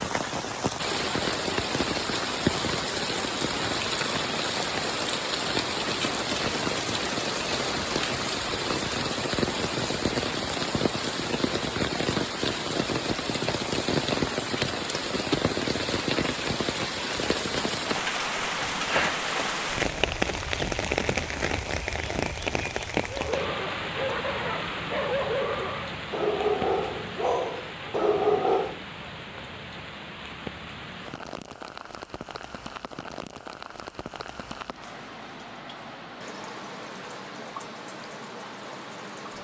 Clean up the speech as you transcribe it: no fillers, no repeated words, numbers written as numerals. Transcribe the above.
(no speech)